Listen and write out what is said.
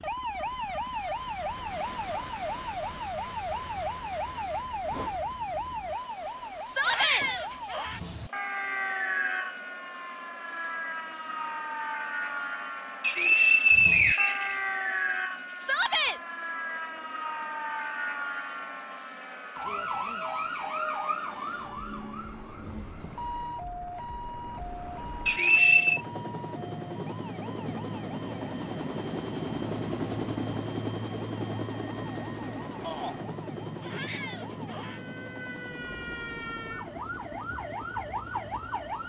(no speech)